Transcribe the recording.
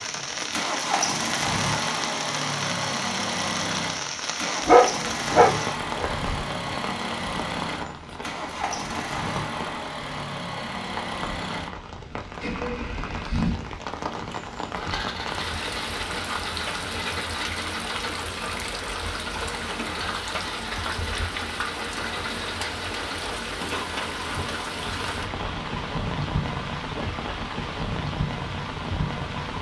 (no speech)